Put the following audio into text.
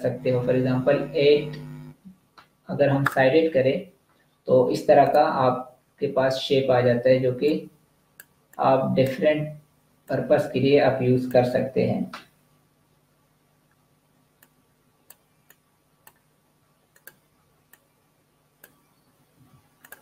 सकते हो। For example 8 अगर हम साइडेड करें तो इस तरह का आपके पास शेप आ जाता है, जो कि आप डिफरेंट पर्पस के लिए आप यूज कर सकते हैं।